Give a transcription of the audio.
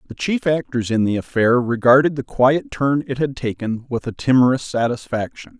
The chief actors in the affair regarded the quiet turn it had taken with a timorous satisfaction.